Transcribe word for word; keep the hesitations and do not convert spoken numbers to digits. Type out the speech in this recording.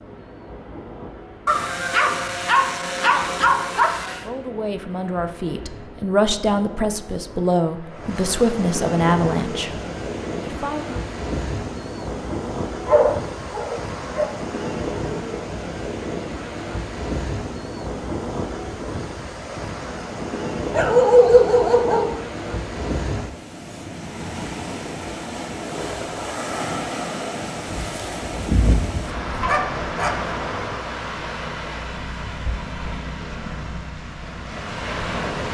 Rolled away from under our feet and rushed down the precipice below with the swiftness of an avalanche.